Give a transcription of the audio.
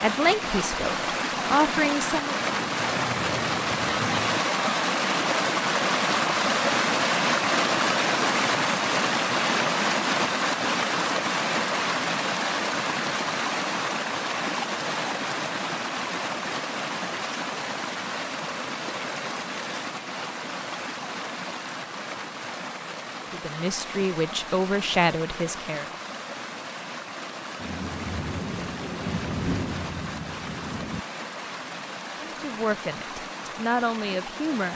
At length he spoke, offering some the mystery which overshadowed his character. Work in it, not only of humor